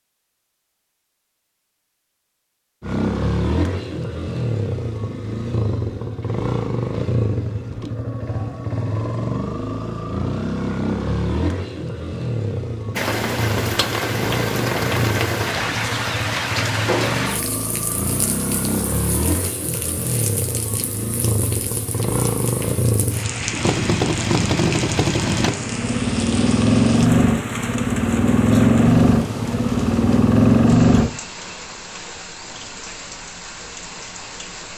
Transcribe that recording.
(no speech)